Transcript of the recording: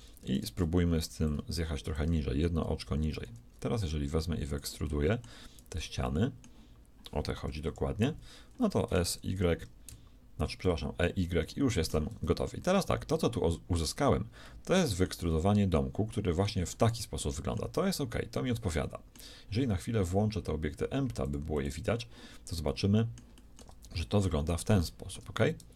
i spróbujmy z tym zjechać trochę niżej, jedno oczko niżej. Teraz jeżeli wezmę i wyekstruduję te ściany, o te chodzi dokładnie, no to EY i już jestem gotowy. I teraz tak, to co tu uzyskałem, to jest wyekstrudowanie domku, który właśnie w taki sposób wygląda. To jest ok, to mi odpowiada. Jeżeli na chwilę włączę te obiekty empty, aby było je widać, to zobaczymy, że to wygląda w ten sposób, ok?